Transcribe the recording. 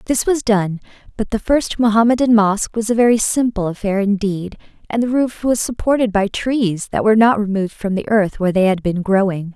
This was done, but the first Mohammedan mosque was a very simple affair indeed, and the roof was supported by trees that were not removed from the earth where they had been growing.